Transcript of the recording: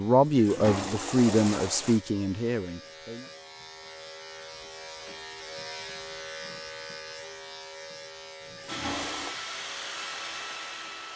rob you of the freedom of speaking and hearing.